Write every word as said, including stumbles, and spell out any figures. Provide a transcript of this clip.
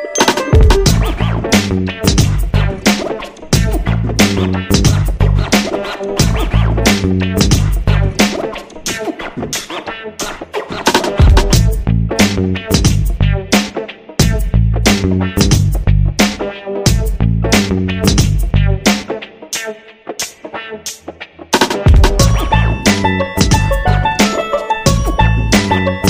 (no speech)